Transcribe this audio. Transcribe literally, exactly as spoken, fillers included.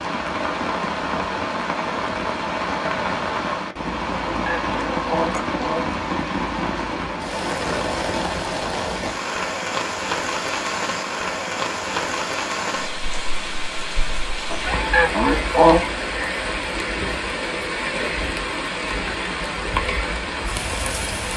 (no speech)